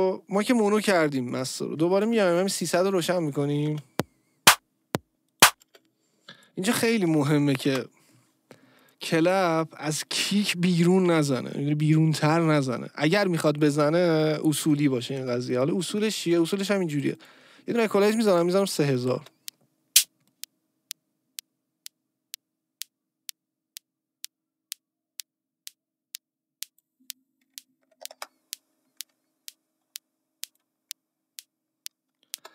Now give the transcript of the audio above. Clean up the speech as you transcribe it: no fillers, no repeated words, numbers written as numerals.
ما که مونو کردیم مستر رو دوباره میایم همین 300 رو روشن میکنیم. اینجا خیلی مهمه که کلپ از کیک بیرون نزنه، بیرون تر نزنه. اگر میخواد بزنه اصولی باشه این قضیه. حالا اصولش چیه؟ اصولش هم اینجوریه، یه دونه اکوالایز میزنم 3000.